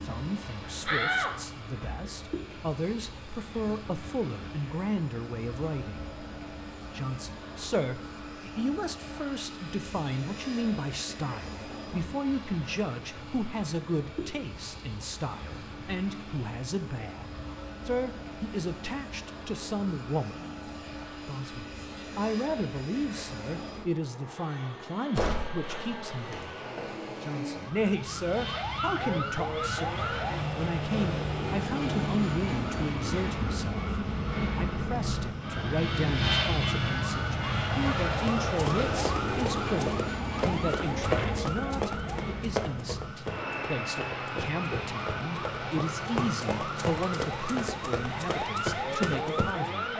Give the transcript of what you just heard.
Some think Swift's the best, others prefer a fuller and grander way of writing. Johnson: Sir, you must first define what you mean by style before you can judge who has a good taste in style and who has it bad. Sir, he is attached to some woman. Boswell: I rather believe, sir, it is the fine climate which keeps him there. Johnson: Nay, sir, how can you talk so? When I came, I found him unwilling to exert himself. I pressed him to write down his thoughts upon a subject. He that introits is criminal. He that introits not is innocent. Placed on Campbelltown, it is easy for one of the principal inhabitants to make a party.